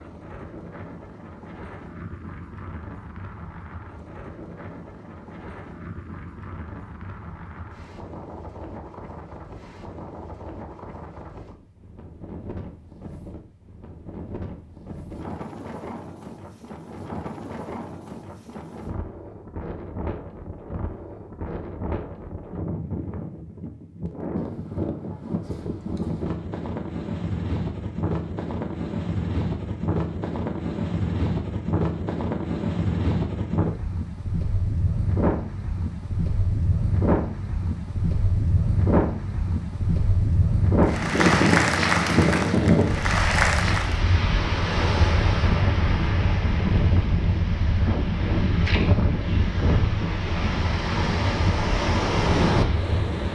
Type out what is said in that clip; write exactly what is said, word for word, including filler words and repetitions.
(no speech)